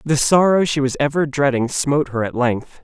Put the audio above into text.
The sorrow she was ever dreading smote her at length.